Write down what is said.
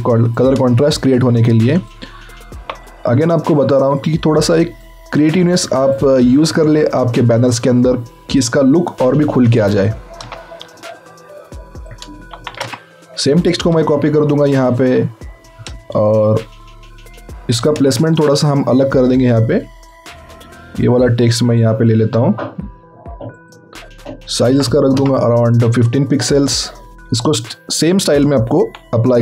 Colour contrast create होने के लिए। अगेन आपको बता रहा हूँ कि थोड़ा सा एक क्रिएटिवनेस आप यूज़ कर ले आपके बैनर्स के अंदर कि इसका लुक और भी खुल के आ जाए। सेम टेक्स्ट को मैं कॉपी कर दूंगा यहाँ पे और इसका प्लेसमेंट थोड़ा सा हम अलग कर देंगे। यहाँ पे ये वाला टेक्स्ट मैं यहाँ पे ले लेता हूँ, साइज इसका रख दूंगा अराउंड 15 पिक्सेल्स। इसको सेम स्टाइल में आपको अप्लाई